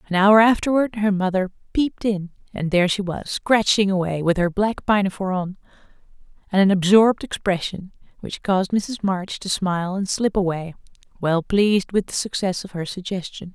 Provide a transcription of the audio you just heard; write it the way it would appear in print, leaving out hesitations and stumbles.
An hour afterward her mother peeped in, and there she was, scratching away with her black pinafore on, and an absorbed expression which caused Mrs. March to smile and slip away, well pleased with the success of her suggestion.